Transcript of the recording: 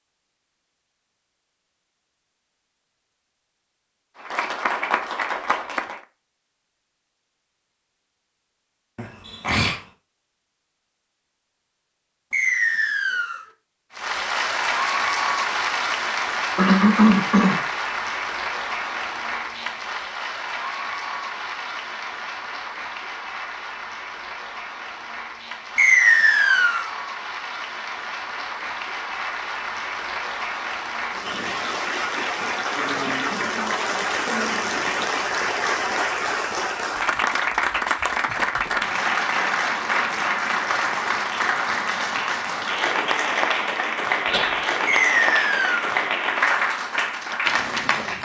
(no speech)